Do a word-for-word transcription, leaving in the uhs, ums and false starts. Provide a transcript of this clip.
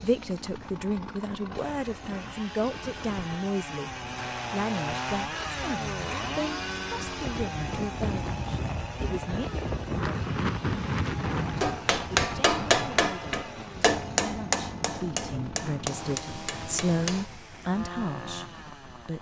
Victor took the drink without a word of thanks and gulped it down noisily. Lanyard backed his head, then crossed the room to a bell. It was nearly the much beating registered, slow and harsh, but